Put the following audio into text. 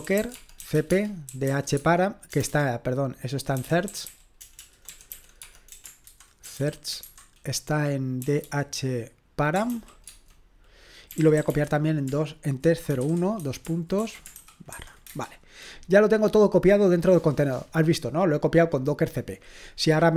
docker cp dhparam, que está, perdón, eso está en search está en dhparam, y lo voy a copiar también en test01 2 puntos barra. Vale, ya lo tengo todo copiado dentro del contenedor. Has visto, ¿no? Lo he copiado con docker cp. Si ahora